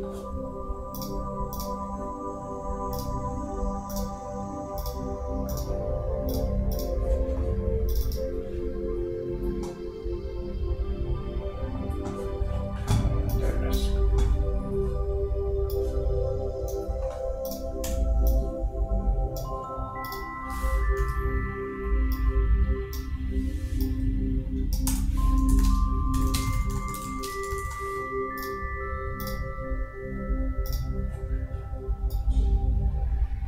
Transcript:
(no speech)